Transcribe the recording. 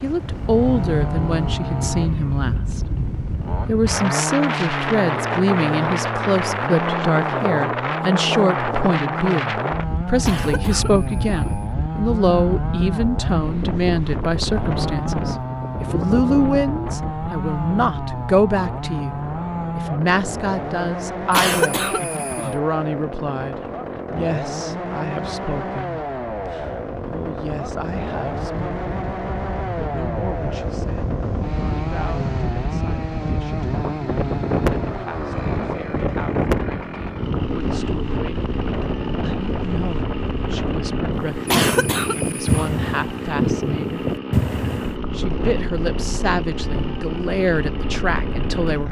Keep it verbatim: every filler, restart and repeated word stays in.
He looked older than when she had seen him last. There were some silver threads gleaming in his close-clipped dark hair and short, pointed beard. Presently he spoke again, in the low, even tone demanded by circumstances. "If Lulu wins, I will not go back to you. If Mascot does, I will." Durrani replied, "Yes, I have spoken. Oh, yes, I have spoken." But no more when she said, "He bowed and silently as she talked, and passed the fairy out of the brandy, where he stood waiting. "I don't know," she whispered breathlessly, as one half fascinated. She bit her lips savagely and glared at the track until they were